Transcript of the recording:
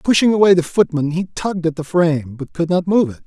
Pushing away the footman, he tugged at the frame, but could not move it.